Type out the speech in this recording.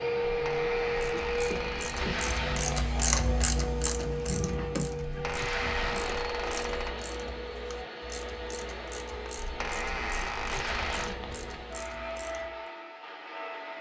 (no speech)